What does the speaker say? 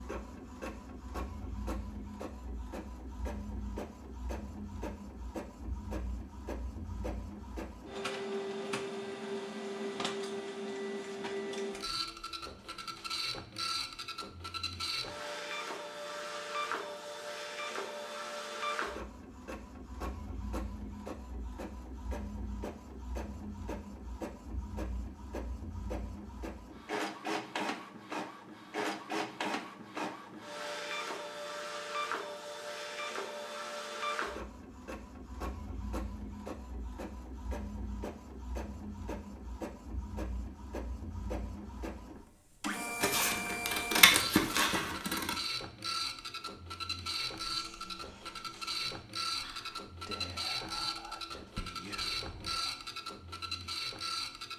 (no speech)